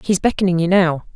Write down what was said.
He's beckoning you now.